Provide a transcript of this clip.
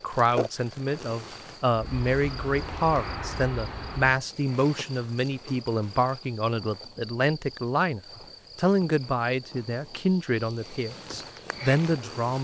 crowd sentiment of a merry grape harvest, and the massed emotion of many people embarking on an Atlantic liner, telling goodbye to their kindred on the piers. Then the drama